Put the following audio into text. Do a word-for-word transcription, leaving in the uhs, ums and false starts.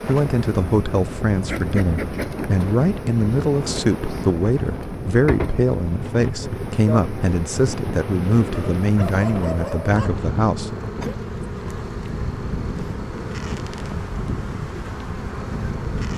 He went into the Hotel France for dinner, and right in the middle of soup, the waiter, very pale in the face, came up and insisted that we move to the main dining room at the back of the house.